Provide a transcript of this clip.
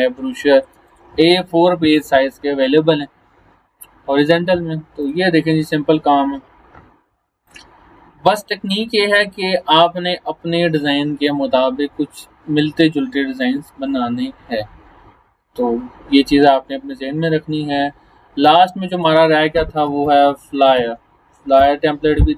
Brochure A4 page size के available हैं horizontal में। तो ये देखें जी सिंपल काम है। बस टेक्निक ये है कि आपने अपने डिज़ाइन के मुताबिक कुछ मिलते जुलते डिज़ाइन बनाने हैं। तो ये चीज़ आपने अपने ज़हन में रखनी है। लास्ट में जो हमारा रह गया था वो है फ्लायर टेम्पलेट भी